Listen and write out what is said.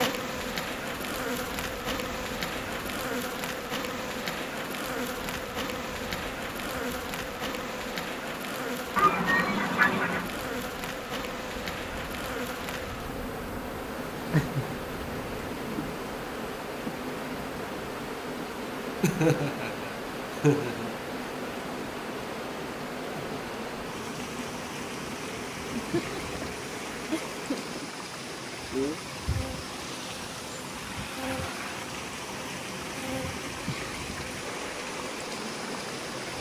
(no speech)